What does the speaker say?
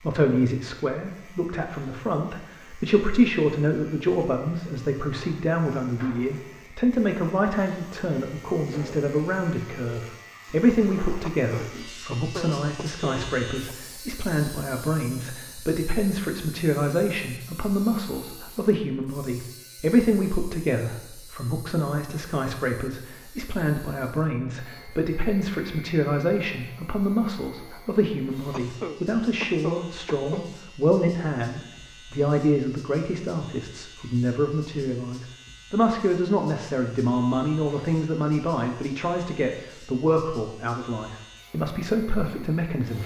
Not only is it square, looked at from the front, but you're pretty sure to note that the jawbones, as they proceed downward under the ear, tend to make a right-angled turn at the corners instead of a rounded curve. Everything we put together, from hooks and eyes to skyscrapers, is planned by our brains, but depends for its materialisation upon the muscles of the human body. Everything we put together, from hooks and eyes to skyscrapers, is planned by our brains, but depends for its materialisation upon the muscles of the human body. Without a sure, strong, well-knit hand, the ideas of the greatest artists would never have materialised. The muscular does not necessarily demand money nor the things that money buys, but he tries to get the work raw out of life. It must be so perfect a mechanism